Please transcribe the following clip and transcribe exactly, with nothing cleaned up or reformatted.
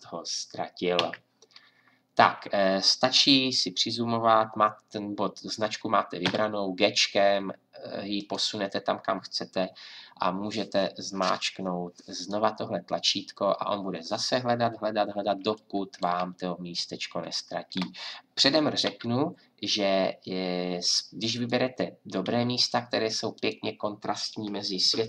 ho ztratil. Tak, e, stačí si přizumovat, máte ten bod, značku máte vybranou, Gčkem e, ji posunete tam, kam chcete a můžete zmáčknout znova tohle tlačítko a on bude zase hledat, hledat, hledat, dokud vám to místečko nestratí. Předem řeknu, že je, když vyberete dobré místa, které jsou pěkně kontrastní mezi svět,